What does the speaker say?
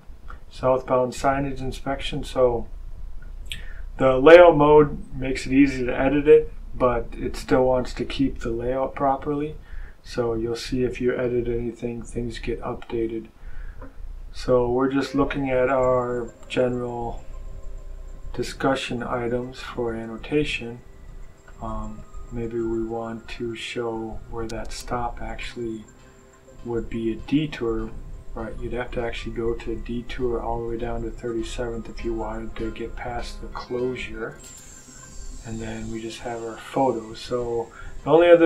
Southbound signage inspection. So the layout mode makes it easy to edit it, but it still wants to keep the layout properly. So you'll see if you edit anything, things get updated. So we're just looking at our general discussion items for annotation. Maybe we want to show where that stop actually would be a detour. Right, you'd have to actually go to a detour all the way down to 37th if you wanted to get past the closure. And then we just have our photos. So the only other